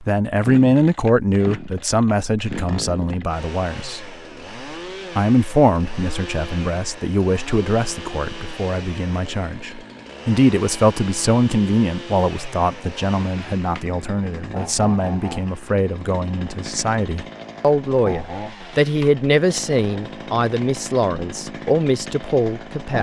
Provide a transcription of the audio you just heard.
Then every man in the court knew that some message had come suddenly by the wires. I am informed, Mr. Chaffanbrass, that you wish to address the court before I begin my charge. Indeed, it was felt to be so inconvenient, while it was thought that gentlemen had not the alternative, that some men became afraid of going into society. Old lawyer, that he had never seen either Miss Lawrence or Mr. Paul Capel.